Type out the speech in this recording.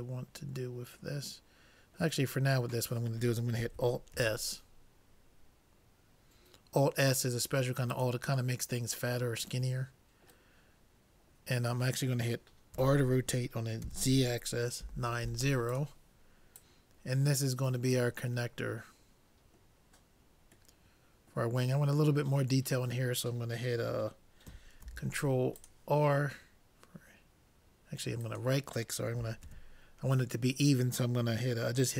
I want to do with this. Actually, for now with this, what I'm going to do is I'm going to hit Alt-S. Alt-S is a special kind of alt. It kind of makes things fatter or skinnier. And I'm actually going to hit R to rotate on the Z-axis, 90. And this is going to be our connector for our wing. I want a little bit more detail in here, so I'm going to hit Control R. Actually, I'm going to right click. Sorry, I want it to be even, so I'm going to hit. I just hit